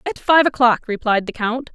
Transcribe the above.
"At 5 o'clock," replied the Count.